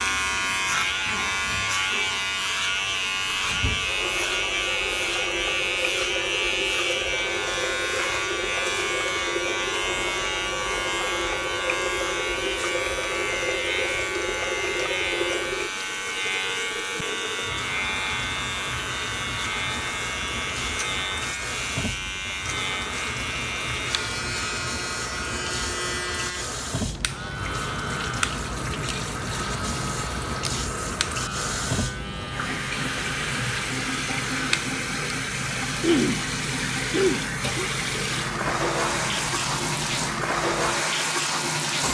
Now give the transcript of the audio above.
(no speech)